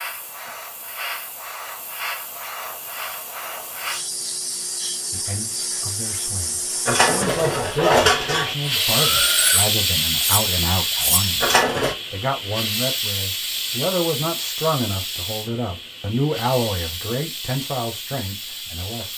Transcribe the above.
Defense of their swing. It sounds like a big occasional barber rather than an out-and-out Hawaiian. They got one rep with, the other was not strong enough to hold it up. A new alloy of great tensile strength and a less